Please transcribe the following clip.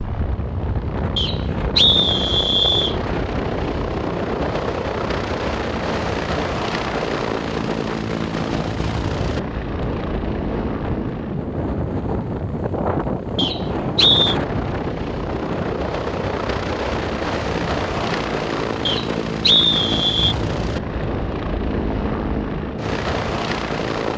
(no speech)